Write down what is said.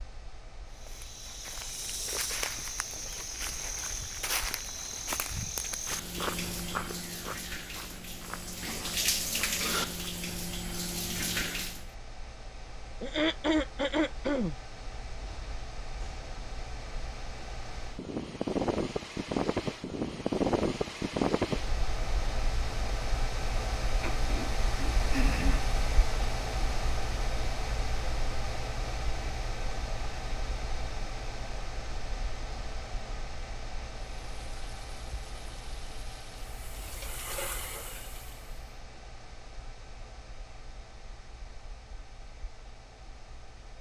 (no speech)